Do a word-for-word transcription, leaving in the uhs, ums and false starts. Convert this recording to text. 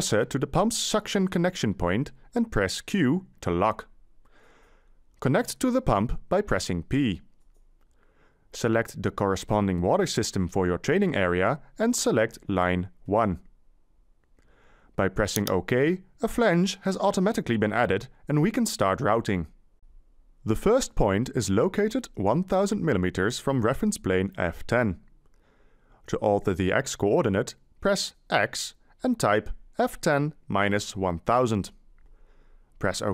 to the pump's suction connection point and press Q to lock. Connect to the pump by pressing P. Select the corresponding water system for your training area and select line one. By pressing OK, a flange has automatically been added and we can start routing. The first point is located one thousand millimeters from reference plane F ten. To alter the X coordinate, press X and type F ten minus one thousand. Press OK.